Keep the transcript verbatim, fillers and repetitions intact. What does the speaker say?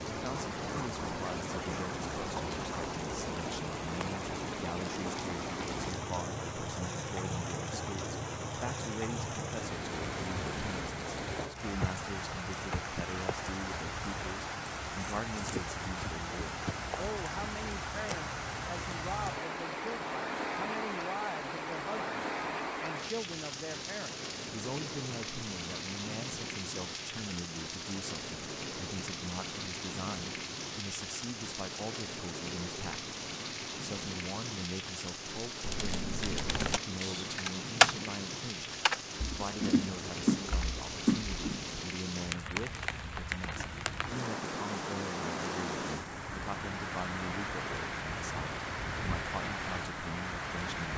Balancing performance requires several various questions respecting the selection of names, gallantries to to bar the person before them during schools, facts relating to professors who are doing their penances, schoolmasters convicted of pederasty with their pupils, and guardians who excuse their board. Oh, how many parents has he robbed of their children? How many wives of their husbands and children of their parents? It has always been my opinion that when a man sets himself determinedly to do something and thinks it not for his design, he must succeed despite all difficulties in his path. Certainly one may make himself pope or grand vizier, he may overturn an ancient line of kings, provided that he knows how to seize on the opportunity and be a man of wit or tenacity. Even like the common oil in the river, the Captain de Barney Rico oil on the side, whom I caught in contact with the French man